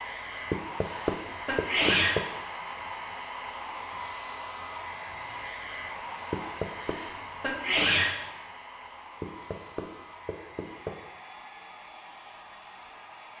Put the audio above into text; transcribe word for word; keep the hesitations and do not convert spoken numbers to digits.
(no speech)